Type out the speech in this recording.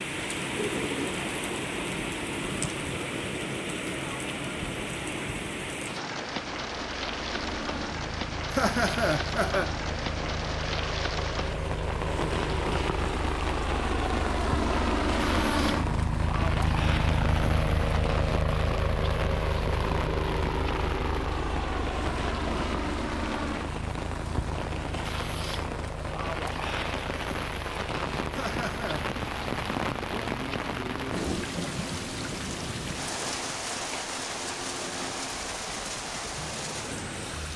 (no speech)